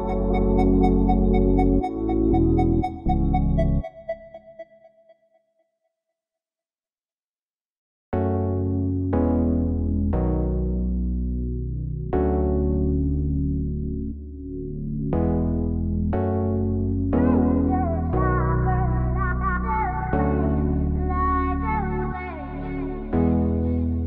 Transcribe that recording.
(no speech)